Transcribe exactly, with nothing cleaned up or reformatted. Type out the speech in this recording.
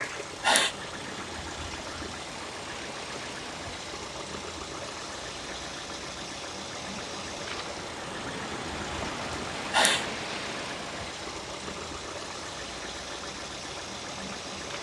(no speech)